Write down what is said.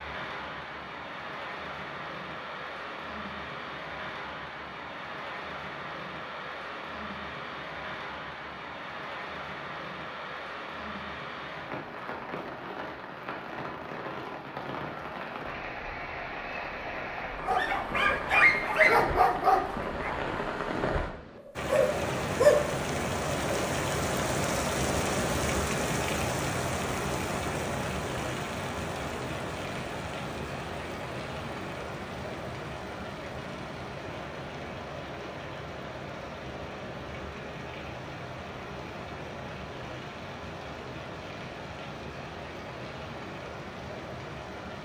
(no speech)